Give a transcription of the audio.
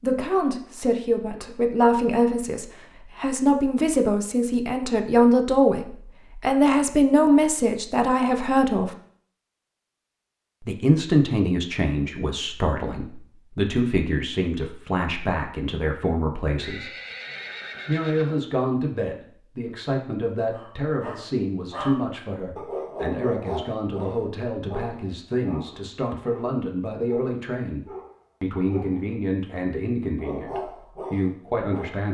"The Count," said Hubert, with laughing emphasis, "has not been visible since he entered yonder doorway, and there has been no message that I have heard of." The instantaneous change was startling. The two figures seemed to flash back into their former places. Muriel has gone to bed. The excitement of that terrible scene was too much for her, and Eric has gone to the hotel to pack his things to start for London by the early train. Between convenient and inconvenient. You quite understand